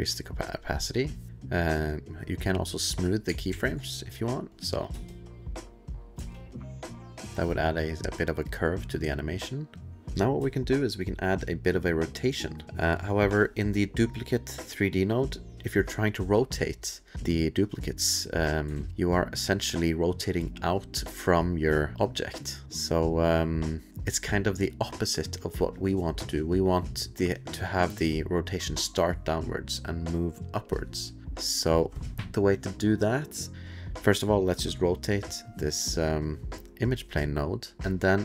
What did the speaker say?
increase the opacity. You can also smooth the keyframes if you want, so that would add a bit of a curve to the animation. Now what we can do is we can add a bit of a rotation. However, in the duplicate 3D node, if you're trying to rotate the duplicates, you are essentially rotating out from your object. So it's kind of the opposite of what we want to do. We want to have the rotation start downwards and move upwards. So the way to do that, first of all, let's just rotate this image plane node, and then